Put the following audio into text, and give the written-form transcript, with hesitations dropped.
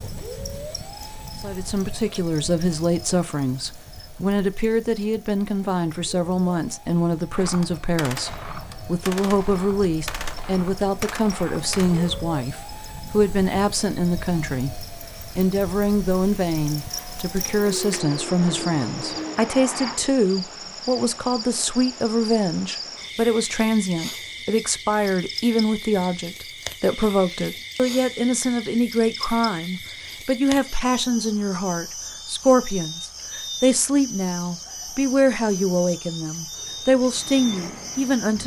cited some particulars of his late sufferings, when it appeared that he had been confined for several months in one of the prisons of Paris, with little hope of release and without the comfort of seeing his wife, who had been absent in the country, endeavoring, though in vain, to procure assistance from his friends. I tasted, too, what was called the sweet of revenge, but it was transient. It expired even with the object that provoked it. You are yet innocent of any great crime, but you have passions in your heart, scorpions. They sleep now. Beware how you awaken them. They will sting you, even unto